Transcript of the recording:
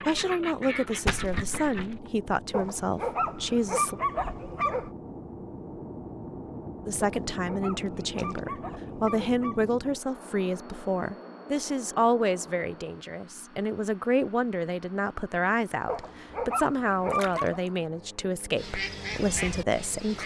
Why should I not look at the sister of the sun? He thought to himself. She is asleep. The second time and entered the chamber, while the hen wriggled herself free as before. This is always very dangerous, and it was a great wonder they did not put their eyes out, but somehow or other they managed to escape. Listen to this.